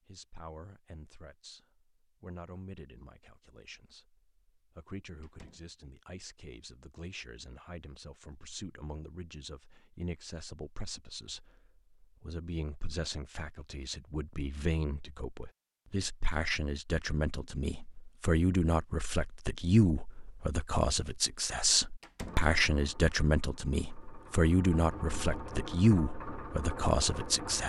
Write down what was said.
His power and threats were not omitted in my calculations. A creature who could exist in the ice caves of the glaciers and hide himself from pursuit among the ridges of inaccessible precipices was a being possessing faculties it would be vain to cope with. This passion is detrimental to me, for you do not reflect that you are the cause of its success. Passion is detrimental to me, for you do not reflect that you are the cause of its success.